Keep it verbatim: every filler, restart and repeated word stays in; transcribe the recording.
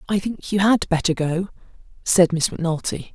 "I think you had better go," said Miss Macnulty.